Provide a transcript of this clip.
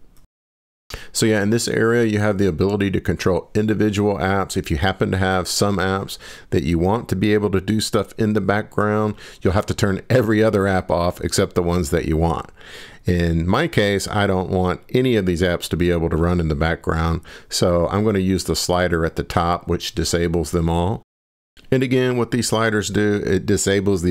So yeah, in this area, you have the ability to control individual apps. If you happen to have some apps that you want to be able to do stuff in the background, you'll have to turn every other app off except the ones that you want. In my case, I don't want any of these apps to be able to run in the background. So I'm going to use the slider at the top, which disables them all. And again, what these sliders do, it disables the